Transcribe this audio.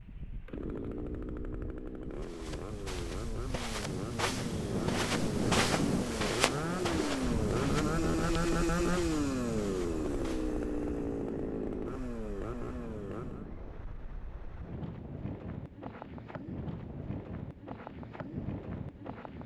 (no speech)